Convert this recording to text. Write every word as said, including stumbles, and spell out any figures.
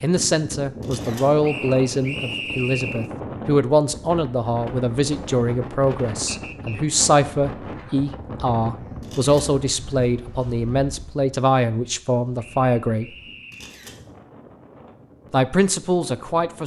In the centre was the royal blazon of Elizabeth, who had once honoured the hall with a visit during a progress, and whose cipher, E R, was also displayed upon the immense plate of iron which formed the fire grate. Thy principles are quite for